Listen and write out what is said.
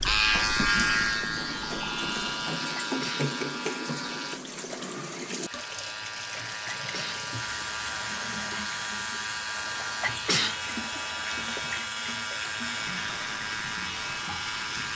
(no speech)